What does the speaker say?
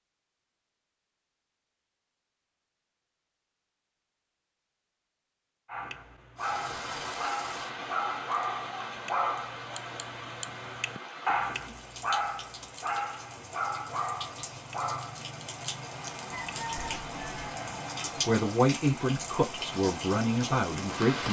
where the white-aproned cooks were running about in great